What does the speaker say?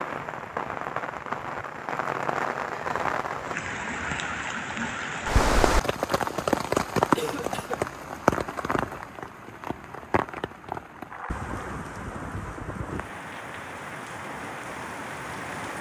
(no speech)